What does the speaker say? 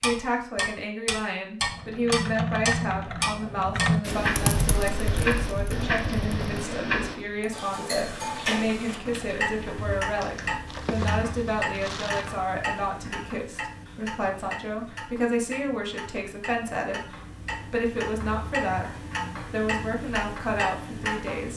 He attacked like an angry lion, but he was met by a tap on the mouth from the button of the Lysatrian sword that checked him in the midst of his furious onset, and made him kiss it as if it were a relic, but not as devoutly as relics are and ought to be kissed, replied Sancho, because I see your worship takes offense at it. But if it was not for that, there was work enough cut out for 3 days.